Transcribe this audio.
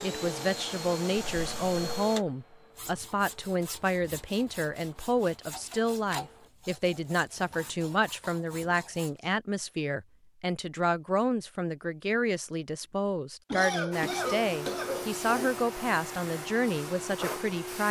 It was vegetable nature's own home, a spot to inspire the painter and poet of still life, if they did not suffer too much from the relaxing atmosphere, and to draw groans from the gregariously disposed garden. Next day, he saw her go past on the journey with such a pretty pride.